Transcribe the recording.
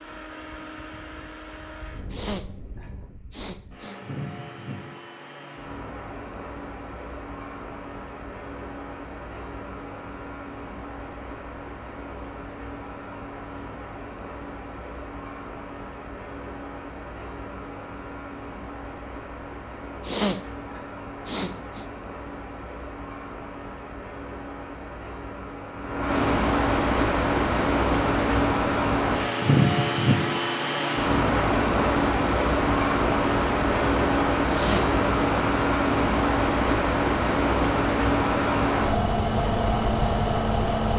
(no speech)